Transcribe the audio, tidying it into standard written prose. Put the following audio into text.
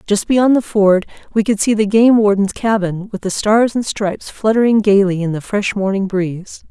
Just beyond the ford, we could see the game warden's cabin with the stars and stripes fluttering gaily in the fresh morning breeze.